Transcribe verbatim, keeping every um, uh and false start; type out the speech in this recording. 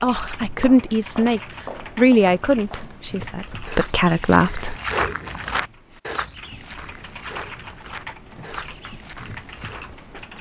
"Oh, I couldn't eat snake. Really, I couldn't," she said. But Kadok laughed.